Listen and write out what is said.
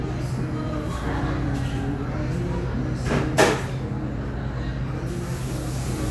(no speech)